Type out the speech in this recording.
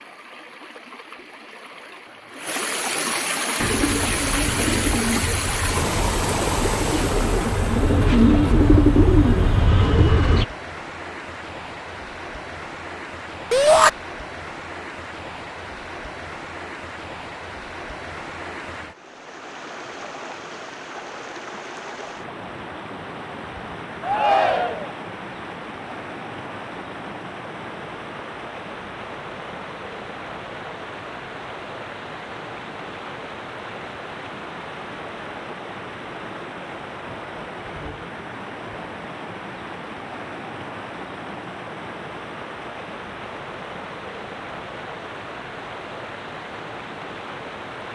(no speech)